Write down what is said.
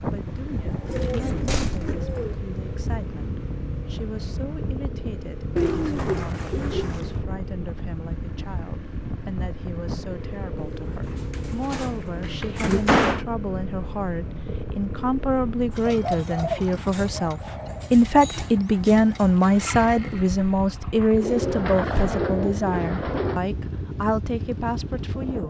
But Dunya could not contain this peculiar excitement. She was so irritated by his remark that she was frightened of him like a child, and that he was so terrible to her. Moreover, she had another trouble in her heart, incomparably greater than fear for herself. In fact, it began on my side with a most irresistible physical desire, like, "I'll take a passport for you."